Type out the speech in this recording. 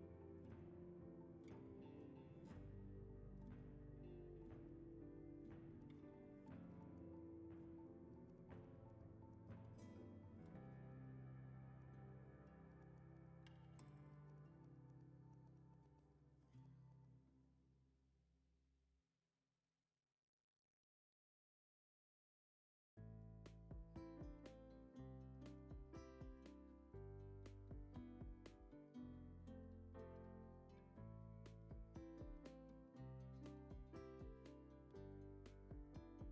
(no speech)